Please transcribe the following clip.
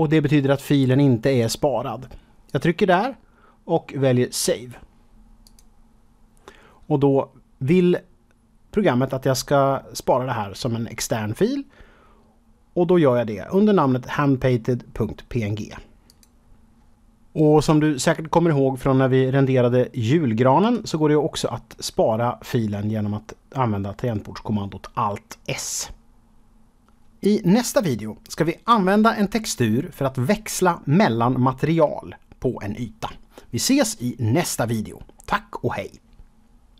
och det betyder att filen inte är sparad. Jag trycker där och väljer Save. Och då vill programmet att jag ska spara det här som en extern fil. Och då gör jag det under namnet handpainted.png. Och som du säkert kommer ihåg från när vi renderade julgranen så går det också att spara filen genom att använda tangentbordskommandot Alt-S. I nästa video ska vi använda en textur för att växla mellan material på en yta. Vi ses i nästa video. Tack och hej!